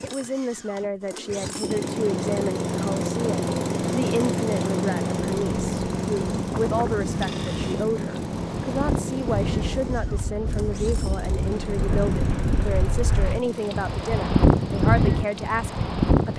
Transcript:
It was in this manner that she had hitherto examined the Colosseum, to the infinite regret of her niece, who, with all the respect that she owed her, could not see why she should not descend from the vehicle and enter the building. Mother and sister anything about the dinner. They hardly cared to ask me.